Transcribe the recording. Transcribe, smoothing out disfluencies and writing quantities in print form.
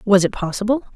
Was it possible?